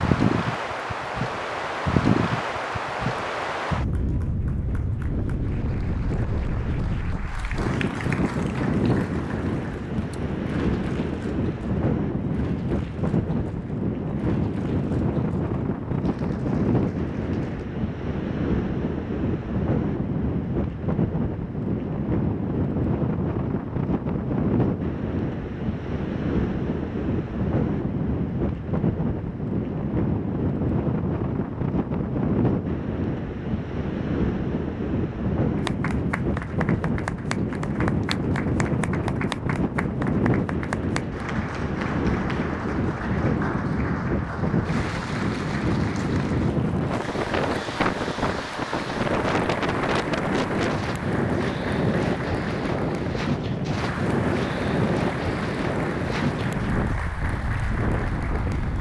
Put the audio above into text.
(no speech)